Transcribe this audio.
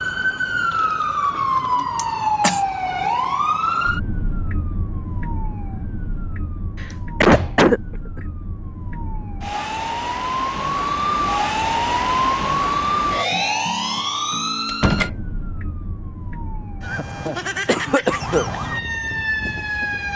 (no speech)